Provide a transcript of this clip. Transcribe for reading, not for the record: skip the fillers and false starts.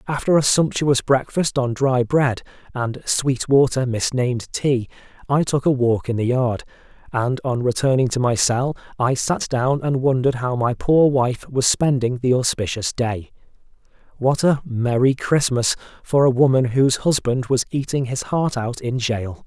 After a sumptuous breakfast on dry bread and sweet water misnamed tea, I took a walk in the yard, and on returning to my cell I sat down and wondered how my poor wife was spending the auspicious day. What a merry Christmas for a woman whose husband was eating his heart out in jail.